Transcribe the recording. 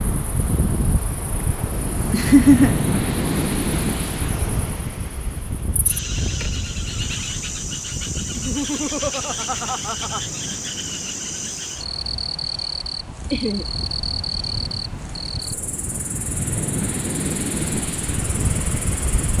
(no speech)